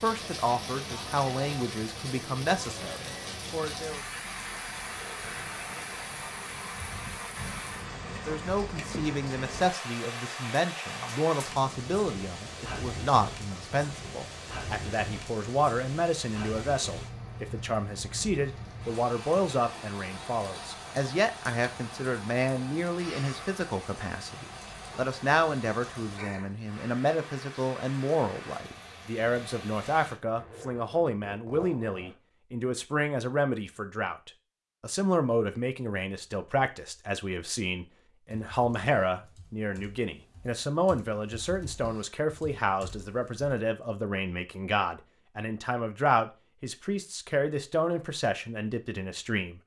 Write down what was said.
First it offers is how languages can become necessary. There's no conceiving the necessity of this invention, nor the possibility of it if it was not indispensable. After that he pours water and medicine into a vessel. If the charm has succeeded, the water boils up and rain follows. As yet I have considered man merely in his physical capacity. Let us now endeavor to examine him in a metaphysical and moral light. The Arabs of North Africa fling a holy man willy-nilly into a spring as a remedy for drought. A similar mode of making rain is still practiced, as we have seen in Halmahera near New Guinea. In a Samoan village, a certain stone was carefully housed as the representative of the rain-making god, and in time of drought, his priests carried the stone in procession and dipped it in a stream.